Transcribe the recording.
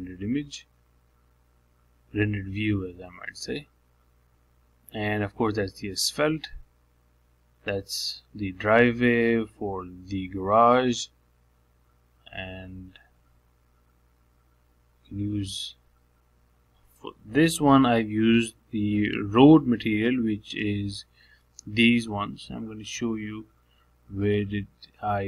rendered image, rendered view as I might say. And of course that's the asphalt, that's the driveway for the garage, and you can use, for this one I've used the road material, which is these ones. I'm going to show you where did I